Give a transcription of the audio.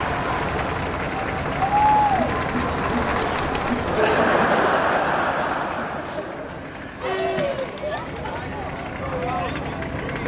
(no speech)